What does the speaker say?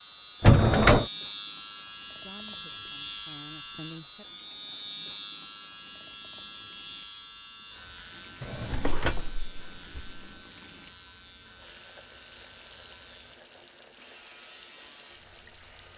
Johnny hit upon the plan of sending